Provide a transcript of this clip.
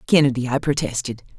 Kennedy, I protested.